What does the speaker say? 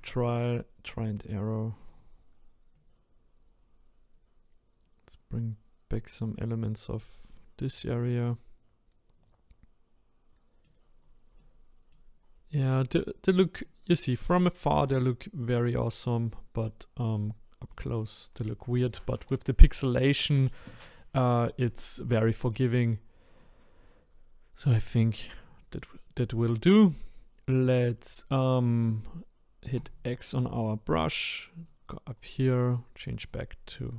try and error. Let's bring back some elements of this area. Yeah, they look, you see, from afar they look very awesome, but up close they look weird. But with the pixelation, it's very forgiving. So I think that will do. Let's hit X on our brush, go up here, change back to